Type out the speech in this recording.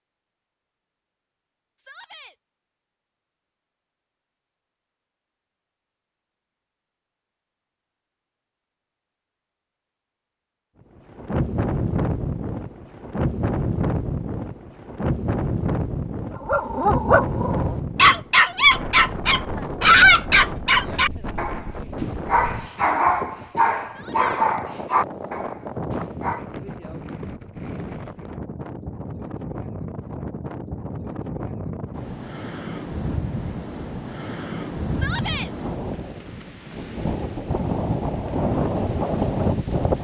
Stop it!